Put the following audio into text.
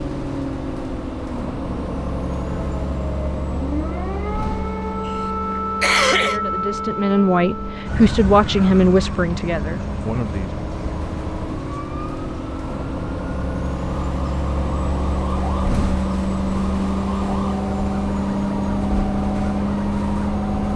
Stared at the distant men in white, who stood watching him and whispering together. One of these.